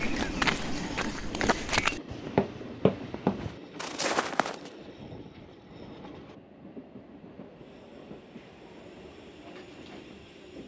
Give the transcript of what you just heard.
(no speech)